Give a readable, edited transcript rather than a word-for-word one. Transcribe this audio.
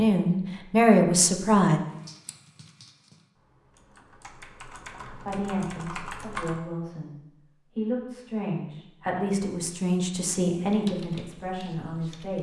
Mary was surprised by the entrance of Will Wilson. He looked strange. At least it was strange to see any different expression on his face.